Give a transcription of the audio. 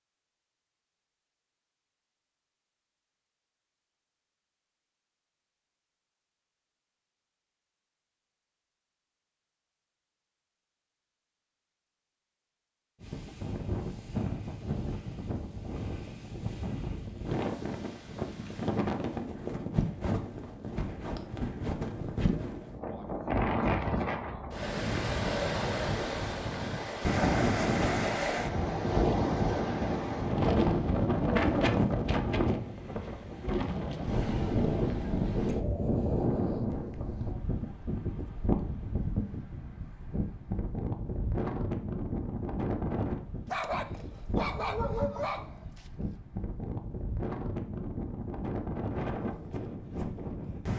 (no speech)